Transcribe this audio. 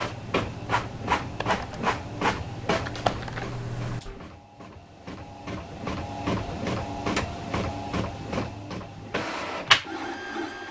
(no speech)